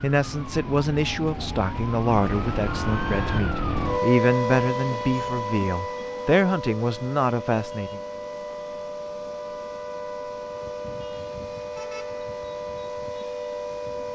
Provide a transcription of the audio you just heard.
In essence, it was an issue of stocking the larder with excellent red meat, even better than beef or veal. Their hunting was not a fascinating.